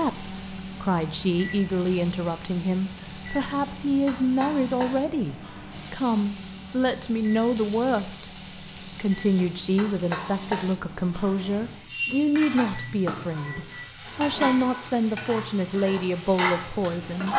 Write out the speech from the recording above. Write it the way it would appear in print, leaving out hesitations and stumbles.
"Perhaps," cried she, eagerly interrupting him, "perhaps he is married already. Come, let me know the worst," continued she, with an affected look of composure. "You need not be afraid. I shall not send the fortunate lady a bowl of poison.